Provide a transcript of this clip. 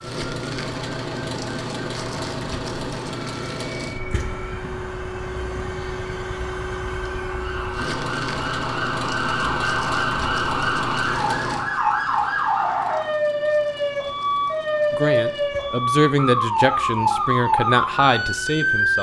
Grant, observing the dejection Springer could not hide to save himself,